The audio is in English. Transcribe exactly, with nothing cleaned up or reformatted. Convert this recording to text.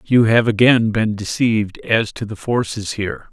You have again been deceived as to the forces here.